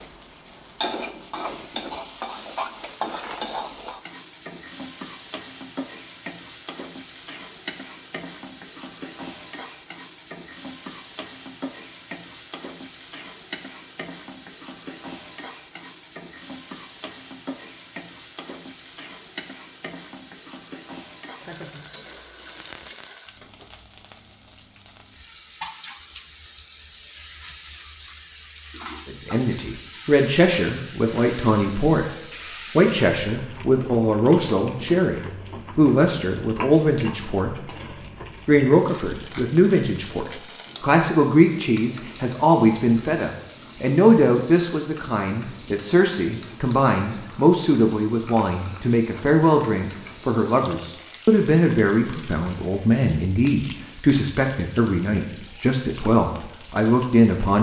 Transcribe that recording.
Enmity. Red Cheshire with light tawny port. White Cheshire with Oloroso sherry. Blue Leicester with old vintage port. Green Roquefort with new vintage port. Classical Greek cheese has always been Feta, and no doubt this was the kind that Circe combined most suitably with wine to make a farewell drink for her lovers. He would have been a very profound old man indeed to suspect that every night, just at 12, I looked in upon